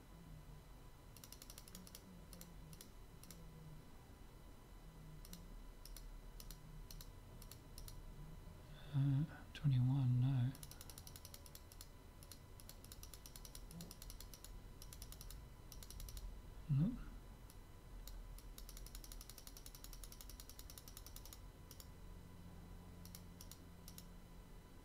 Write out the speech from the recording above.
$21, no. Nope.